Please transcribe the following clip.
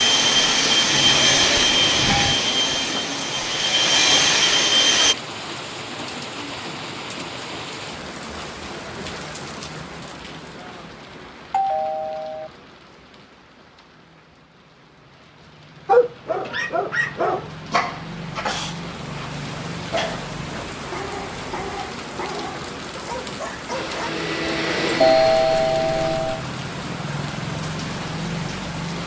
(no speech)